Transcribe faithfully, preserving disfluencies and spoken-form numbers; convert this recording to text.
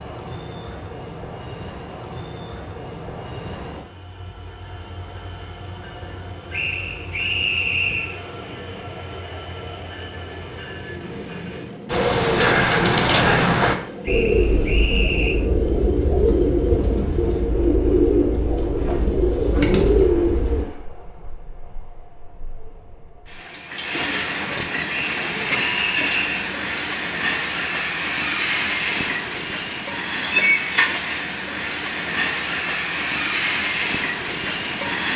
(no speech)